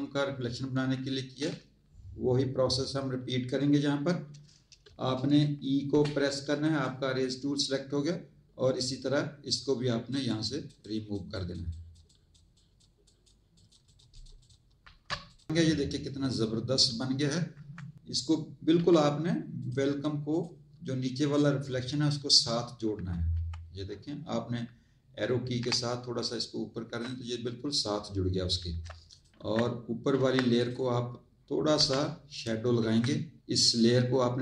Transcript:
का कलेक्शन बनाने के लिए किया, वही प्रोसेस हम रिपीट करेंगे। जहाँ पर आपने ई को प्रेस करना है, आपका अरेज टूल सेलेक्ट हो गया, और इसी तरह इसको भी आपने यहाँ से रिमूव कर देना है। ये देखिए कितना ज़बरदस्त बन गया है। इसको बिल्कुल आपने वेलकम को जो नीचे वाला रिफ्लेक्शन है उसको साथ जोड़ना है। ये देखें, आपने एरो की के साथ थोड़ा सा इसको ऊपर कर दें तो ये बिल्कुल साथ जुड़ गया उसके। और ऊपर वाली लेयर को आप थोड़ा सा शेडो लगाएंगे। इस लेयर को आपने